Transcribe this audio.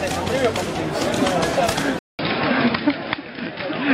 (no speech)